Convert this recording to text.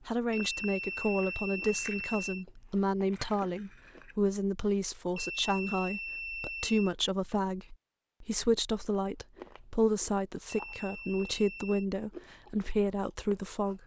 had arranged to make a call upon a distant cousin, a man named Tarling, who was in the police force at Shanghai, but too much of a fag. He switched off the light, pulled aside the thick curtain which hid the window, and peered out through the fog.